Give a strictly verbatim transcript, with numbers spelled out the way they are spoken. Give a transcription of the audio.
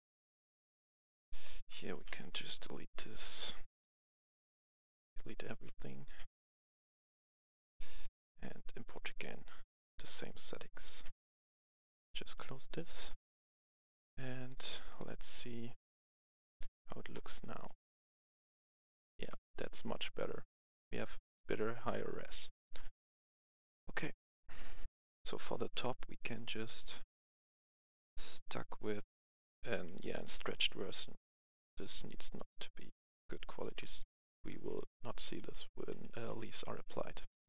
Yeah, we can just delete this. Delete everything. And import again the same settings. Just close this. And let's see how it looks now. Yeah, that's much better. We have better higher res. Okay. So for the top we can just stuck with um, yeah, stretched version. This needs not to be good quality. We will not see this when uh, leaves are applied.